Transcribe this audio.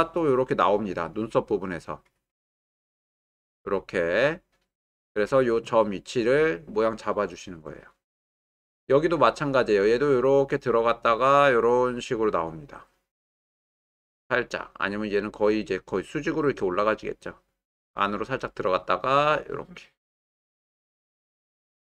또 이렇게 나옵니다. 눈썹 부분에서 이렇게. 그래서 요 점 위치를 모양 잡아 주시는 거예요. 여기도 마찬가지예요. 얘도 이렇게 들어갔다가 이런 식으로 나옵니다. 살짝. 아니면 얘는 거의 수직으로 이렇게 올라가지겠죠. 안으로 살짝 들어갔다가 이렇게.